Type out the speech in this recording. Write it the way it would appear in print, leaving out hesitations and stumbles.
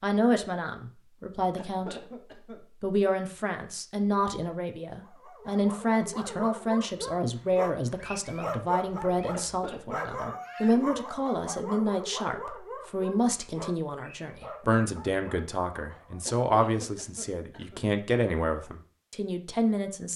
"I know it, madame," replied the Count. "But we are in France, and not in Arabia. And in France, eternal friendships are as rare as the custom of dividing bread and salt with one another. Remember to call us at midnight sharp, for we must continue on our journey." Burns a damn good talker, and so obviously sincere that you can't get anywhere with him. Continued 10 minutes and